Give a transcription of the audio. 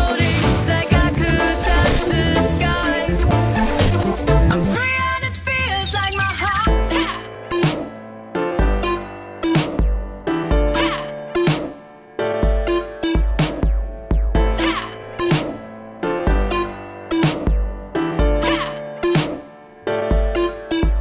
(no speech)